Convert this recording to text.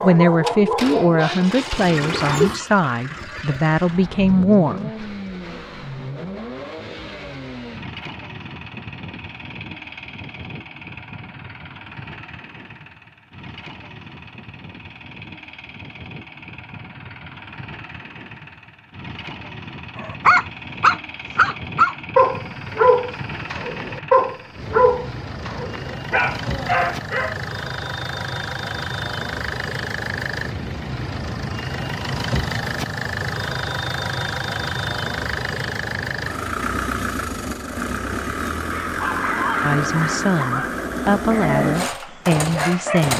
When there were 50 or 100 players on each side, the battle became warm. Rising sun, up a ladder, and descend.